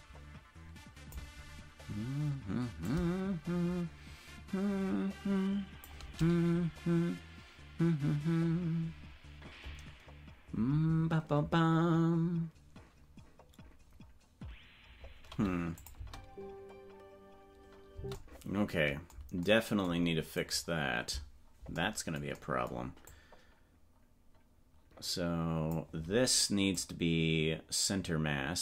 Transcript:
Okay, definitely need to fix that. That's going to be a problem. So this needs to be center mass.